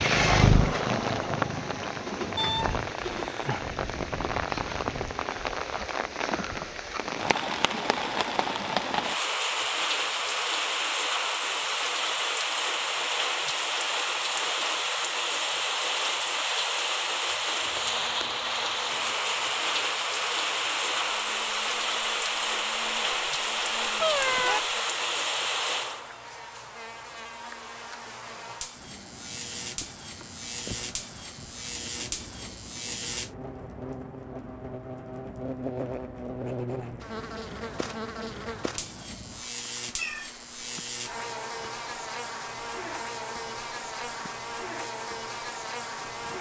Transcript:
(no speech)